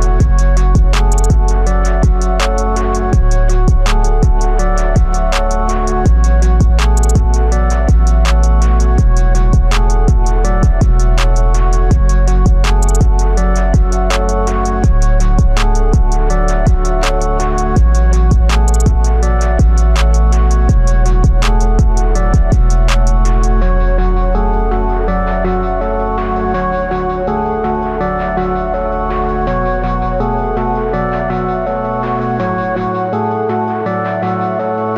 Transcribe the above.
(no speech)